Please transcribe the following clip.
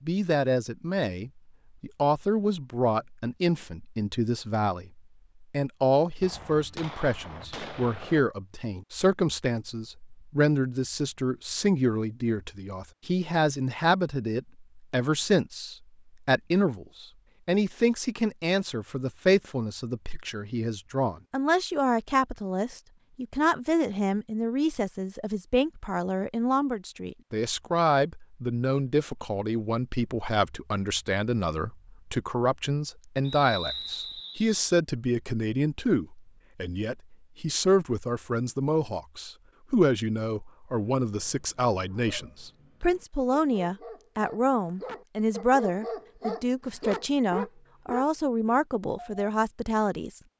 Be that as it may, the author was brought an infant into this valley, and all his first impressions were here obtained. Circumstances rendered this sister singularly dear to the author. He has inhabited it ever since, at intervals, and he thinks he can answer for the faithfulness of the picture he has drawn. Unless you are a capitalist, you cannot visit him in the recesses of his bank parlor in Lombard Street. They ascribe the known difficulty one people have to understand another to corruptions and dialects. He is said to be a Canadian too, and yet he served with our friends the Mohawks, who, as you know, are one of the 6 allied nations. Prince Polonia, at Rome, and his brother, the Duke of Strachino, are also remarkable for their hospitalities.